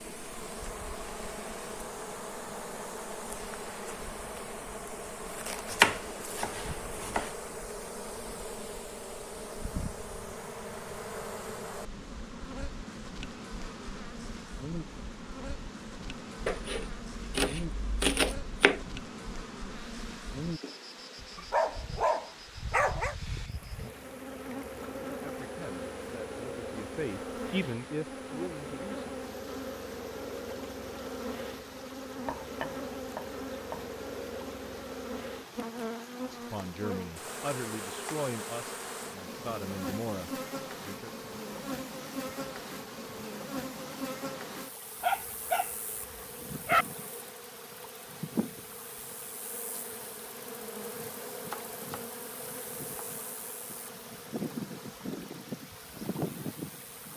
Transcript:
Even if willing to do so. Upon Germany utterly destroying us and Sodom and Gomorrah.